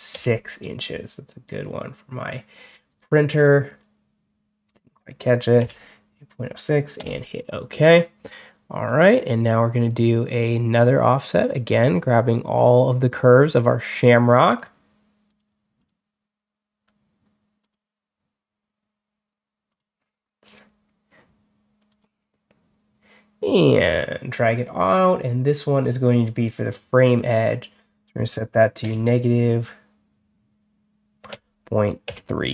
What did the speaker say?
6 inches. That's a good one for my printer. I catch it, 8.06, and hit OK. All right, and now we're going to do another offset, again, grabbing all of the curves of our shamrock. And drag it out, and this one is going to be for the frame edge. So we're going to set that to -0.3.